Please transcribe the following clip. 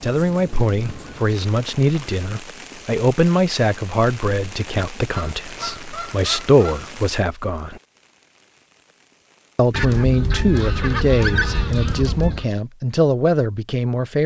Tethering my pony for his much-needed dinner, I opened my sack of hard bread to count the contents. My store was half gone. To remain 2 or 3 days in a dismal camp until the weather became more favorable.